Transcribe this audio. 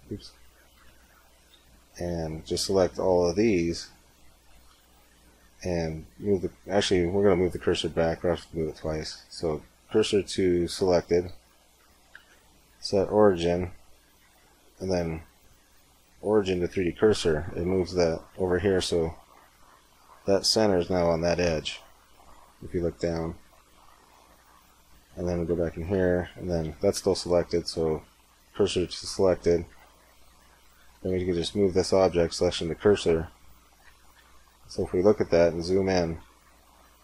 Oops. And just select all of these and move the, actually we're going to move the cursor back, we'll have to move it twice. So cursor to selected, set origin, and then origin to 3D cursor. It moves that over here, so that center is now on that edge. If you look down, and then we'll go back in here, and then that's still selected, so cursor to selected. Then we can just move this object selection to cursor. So if we look at that and zoom in,